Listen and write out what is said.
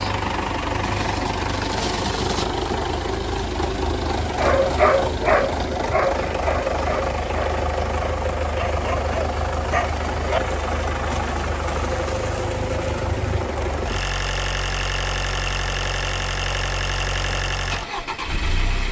(no speech)